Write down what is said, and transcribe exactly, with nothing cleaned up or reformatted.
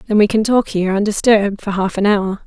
then we can talk here undisturbed for half an hour.